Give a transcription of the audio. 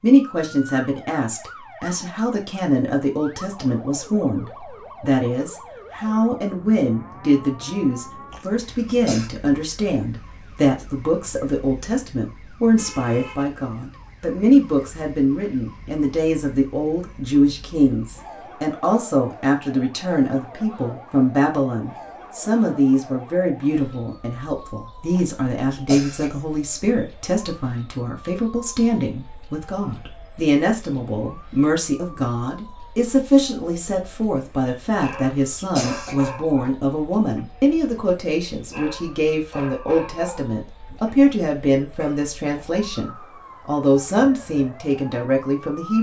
Many questions have been asked as to how the canon of the Old Testament was formed. That is, how and when did the Jews first begin to understand that the books of the Old Testament were inspired by God? But many books had been written in the days of the old Jewish kings, and also after the return of the people from Babylon. Some of these were very beautiful and helpful. These are the affidavits of the Holy Spirit, testifying to our favorable standing with God. The inestimable mercy of God is sufficiently set forth by the fact that his son was born of a woman. Many of the quotations which he gave from the Old Testament appear to have been from this translation, although some seem taken directly from the Hebrew.